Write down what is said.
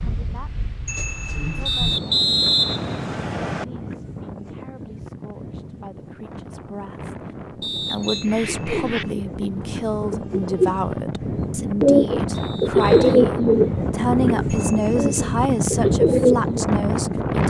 That poor being terribly scorched by the creature's breath, and would most probably have been killed and devoured. Indeed, cried he, turning up his nose as high as such a flat nose could be